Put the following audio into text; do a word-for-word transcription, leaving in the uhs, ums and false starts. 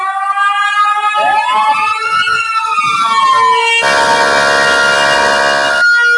(no speech)